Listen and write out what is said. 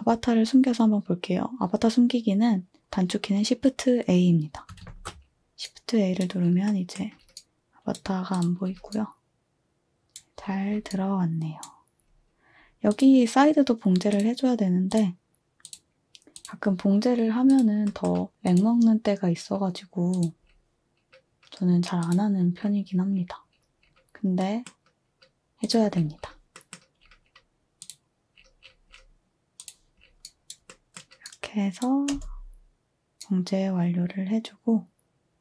아바타를 숨겨서 한번 볼게요. 아바타 숨기기는 단축키는 Shift A입니다. Shift A를 누르면 이제 아바타가 안 보이고요. 잘 들어왔네요. 여기 사이드도 봉제를 해줘야 되는데 가끔 봉제를 하면은 더 렉 먹는 때가 있어가지고 저는 잘 안 하는 편이긴 합니다. 근데 해줘야 됩니다. 이렇게 해서 봉제 완료를 해주고